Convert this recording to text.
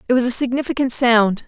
It was a significant sound.